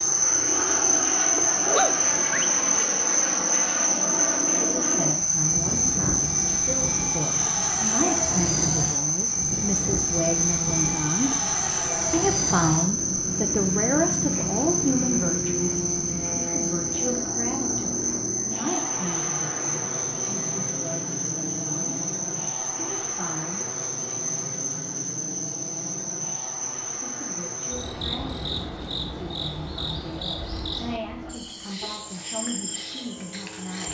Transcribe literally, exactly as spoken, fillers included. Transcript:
Okay, on one side, still before her. "My friend the boy," Missus Wagner went on, "I have found that the rarest of all human virtues is the virtue of gratitude. My friend the boy," Missus Wagner went on, "I have found is the virtue of gratitude," Missus Wagner went on again. "Then I asked him to come back and show me his shoes in half an hour.